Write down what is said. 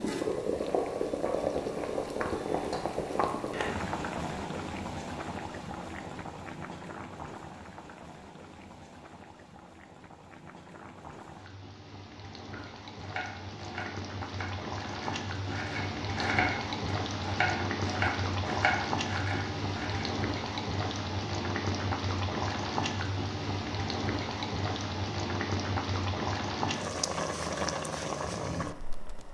(no speech)